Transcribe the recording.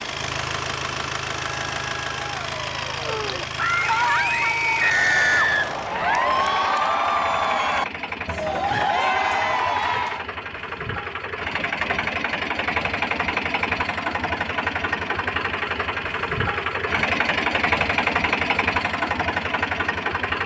(no speech)